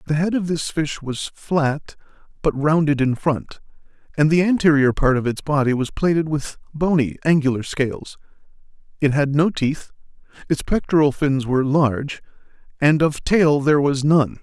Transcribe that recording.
The head of this fish was flat, but rounded in front, and the anterior part of its body was plated with bony, angular scales. It had no teeth, its pectoral fins were large, and of tail there was none.